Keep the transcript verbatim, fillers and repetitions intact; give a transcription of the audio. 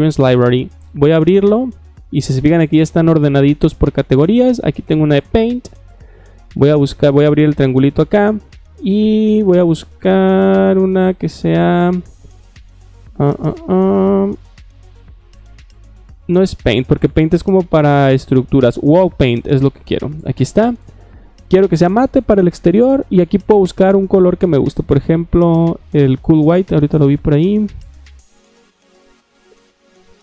Library. Voy a abrirlo y si se fijan aquí ya están ordenaditos por categorías. Aquí tengo una de Paint. Voy a buscar, voy a abrir el triangulito acá y voy a buscar una que sea uh, uh, uh. no es Paint porque Paint es como para estructuras. Wall Paint es lo que quiero. Aquí está. Quiero que sea mate para el exterior y aquí puedo buscar un color que me guste. Por ejemplo, el Cool White, ahorita lo vi por ahí.